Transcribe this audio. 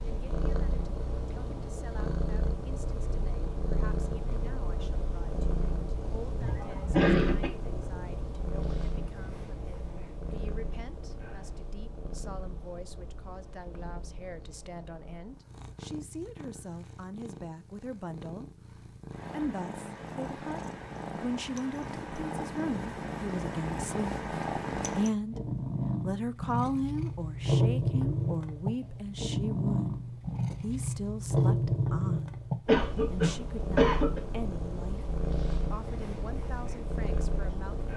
And give me a letter to tell him to sell out without an instant's delay. Perhaps even now I shall arrive too late. Old Nunez was dying of anxiety to know what had become of him. Do you repent? Asked a deep, solemn voice which caused Danglars' hair to stand on end. She seated herself on his back with her bundle, and thus they departed. When she went up to the prince's room, he was again asleep, and let her call him or shake him or weep as she would, he still slept on, and she could not have any life. Offered him 1,000 francs for a mouthful